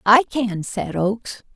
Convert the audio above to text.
I can, said Oakes.